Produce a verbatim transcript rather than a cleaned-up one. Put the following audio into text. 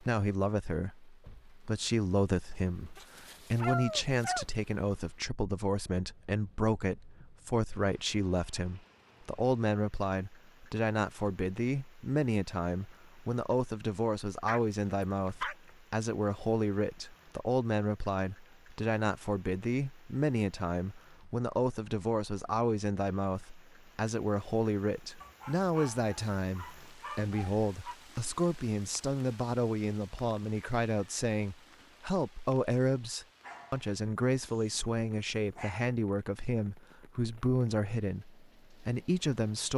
Now he loveth her, but she loatheth him. And when he chanced to take an oath of triple divorcement, and broke it, forthright she left him. The old man replied, Did I not forbid thee? Many a time, when the oath of divorce was always in thy mouth, as it were holy writ. The old man replied, Did I not forbid thee? Many a time, when the oath of divorce was always in thy mouth, as it were holy writ. Now is thy time. And behold, a scorpion stung the Badawi in the palm, and he cried out, saying, Help, O Arabs! And gracefully swaying a shape, the handiwork of him whose boons are hidden. And each of them stole